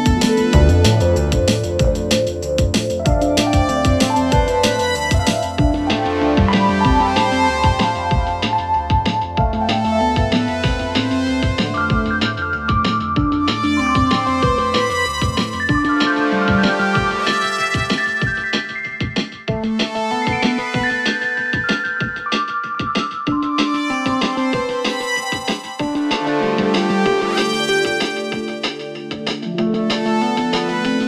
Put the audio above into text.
(no speech)